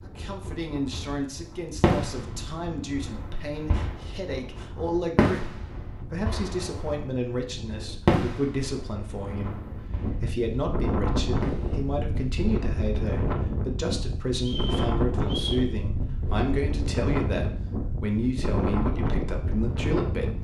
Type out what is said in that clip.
Comforting insurance against loss of time due to pain, headache, or leg grip. Perhaps his disappointment and wretchedness were good discipline for him. If he had not been wretched, he might have continued to hate her, but just at present found her a little soothing. I'm going to tell you that when you tell me what you picked up in the tulip bed.